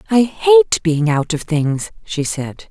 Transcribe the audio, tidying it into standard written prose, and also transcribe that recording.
"I hate being out of things," she said.